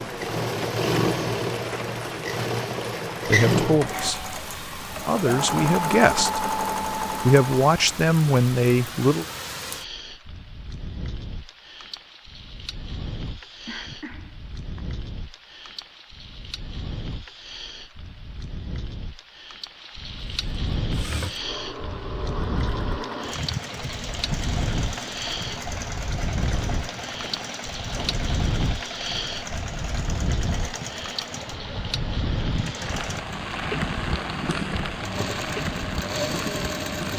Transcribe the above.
They have told us. Others we have guessed. We have watched them when they little...